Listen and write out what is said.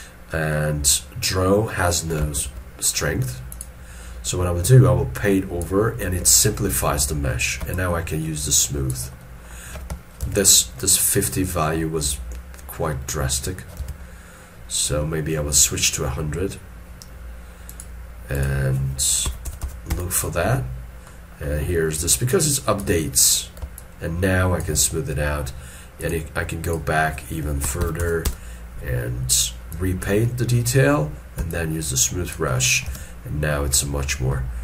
and draw has no strength. So what I will do, I will paint over, and it simplifies the mesh, and now I can use the smooth. This 50 value was quite drastic, so maybe I will switch to 100 and look for that. And here's this, because it's updates, and now I can smooth it out, and I can go back even further and repaint the detail and then use the smooth brush, and now it's a much more